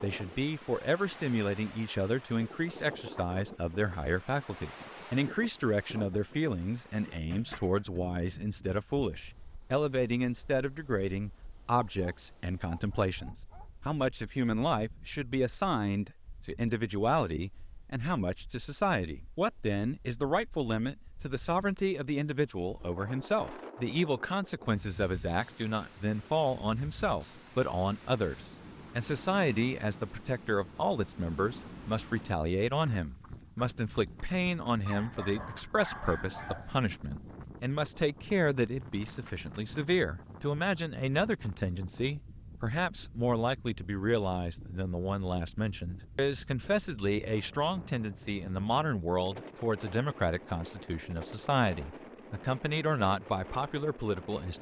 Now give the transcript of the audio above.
They should be forever stimulating each other to increase exercise of their higher faculties, and increase direction of their feelings and aims towards wise instead of foolish, elevating instead of degrading, objects and contemplations. How much of human life should be assigned to individuality, and how much to society? What, then, is the rightful limit to the sovereignty of the individual over himself? The evil consequences of his acts do not then fall on himself, but on others, and society, as the protector of all its members, must retaliate on him, must inflict pain on him for the express purpose of punishment, and must take care that it be sufficiently severe. To imagine another contingency, perhaps more likely to be realized than the one last mentioned, there is confessedly a strong tendency in the modern world towards a democratic constitution of society, accompanied or not by popular political institutions.